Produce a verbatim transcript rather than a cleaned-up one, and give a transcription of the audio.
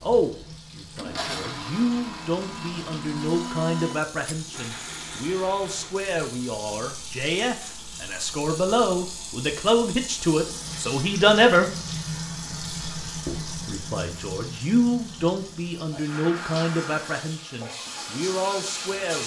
Oh, replied George, you don't be under no kind of apprehension. We're all square, we are. J F, and a score below, with a clove hitched to it, so he done ever. Replied George, you don't be under no kind of apprehension. We're all square.